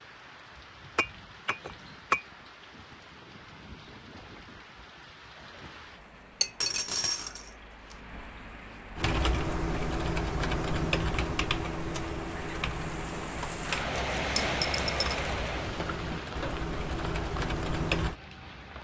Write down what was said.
(no speech)